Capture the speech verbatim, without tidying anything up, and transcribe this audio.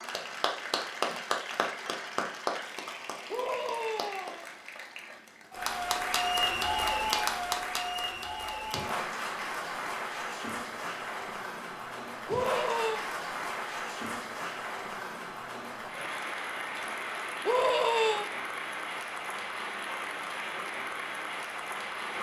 (no speech)